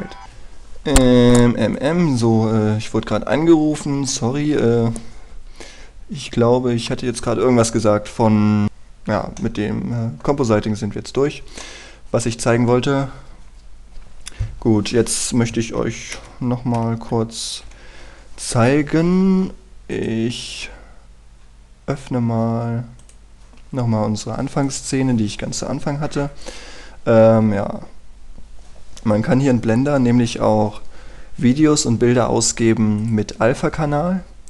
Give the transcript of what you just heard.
So, ich wurde gerade angerufen, sorry, ich glaube, ich hatte jetzt gerade irgendwas gesagt von, ja, mit dem Compositing sind wir jetzt durch, was ich zeigen wollte. Gut, jetzt möchte ich euch nochmal kurz zeigen. Ich öffne mal nochmal unsere Anfangsszene, die ich ganz zu Anfang hatte. Ja, man kann hier in Blender nämlich auch Videos und Bilder ausgeben mit Alpha-Kanal.